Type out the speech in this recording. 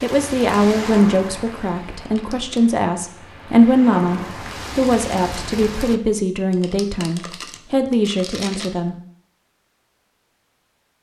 It was the hour when jokes were cracked and questions asked, and when Mama, who was apt to be pretty busy during the daytime, had leisure to answer them.